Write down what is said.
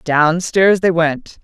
Downstairs they went,